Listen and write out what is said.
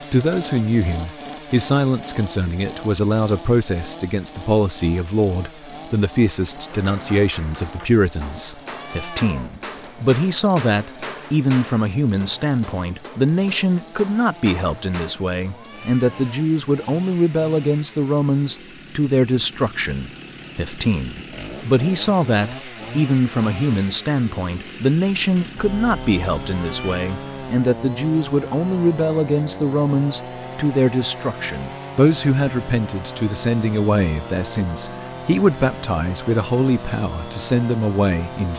To those who knew him, his silence concerning it was a louder protest against the policy of Laud than the fiercest denunciations of the Puritans. 15. But he saw that, even from a human standpoint, the nation could not be helped in this way, and that the Jews would only rebel against the Romans to their destruction. 15. But he saw that, even from a human standpoint, the nation could not be helped in this way, and that the Jews would only rebel against the Romans to their destruction. Those who had repented to the sending away of their sins, he would baptize with a holy power to send them away in